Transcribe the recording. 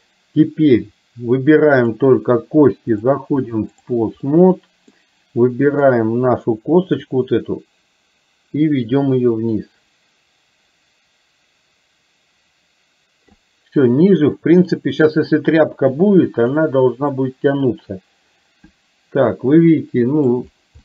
Теперь выбираем только кости, заходим в Pose Mode, выбираем нашу косточку вот эту и ведем ее вниз. Все, ниже, в принципе, сейчас если тряпка будет, она должна будет тянуться. Так, вы видите, ну,